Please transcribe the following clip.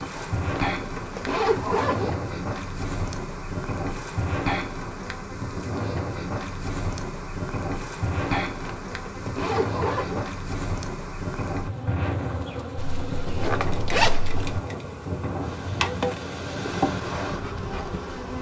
(no speech)